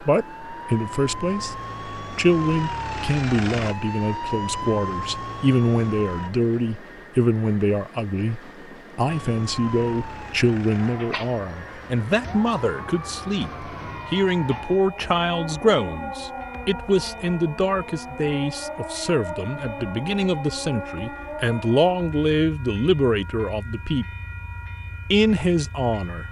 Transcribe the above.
But, in the first place, children can be loved even at close quarters, even when they are dirty, even when they are ugly. I fancy, though, children never are. And that mother could sleep, hearing the poor child's groans. It was in the darkest days of serfdom at the beginning of the century, and long live the liberator of the people. In his honor,